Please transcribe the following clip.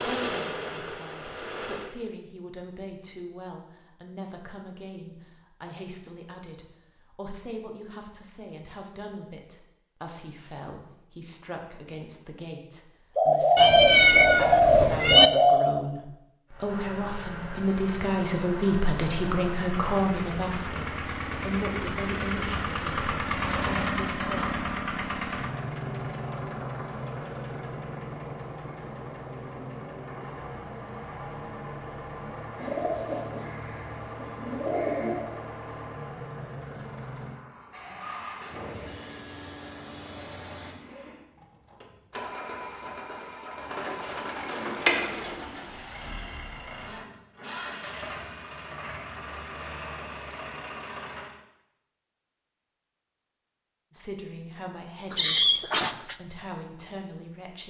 But fearing he would obey too well and never come again, I hastily added, "Or say what you have to say and have done with it." As he fell, he struck against the gate, and the sound of a groan. Oh, how often, in the disguise of a reaper, did he bring her corn in a basket, and look the very image of it. Considering how my head ached, and how internally wretched